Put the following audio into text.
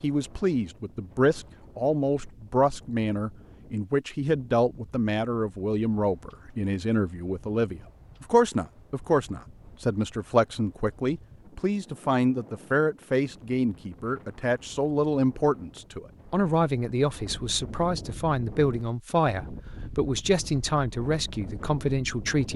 He was pleased with the brisk, almost brusque manner in which he had dealt with the matter of William Roper in his interview with Olivia. "Of course not, said Mr. Flexen quickly, pleased to find that the ferret-faced gamekeeper attached so little importance to it. On arriving at the office, was surprised to find the building on fire, but was just in time to rescue the confidential treaty